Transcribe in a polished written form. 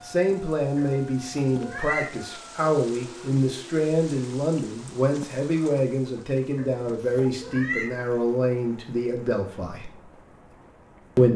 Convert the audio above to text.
Same plan may be seen in practice hourly in the Strand in London, whence heavy wagons are taken down a very steep and narrow lane to the Adelphi.